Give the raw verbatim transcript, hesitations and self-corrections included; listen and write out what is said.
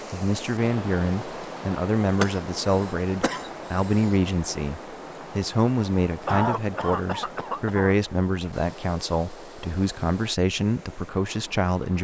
of Mister Van Buren and other members of the celebrated Albany Regency. His home was made a kind of headquarters for various members of that council, to whose conversation the precocious child enjoyed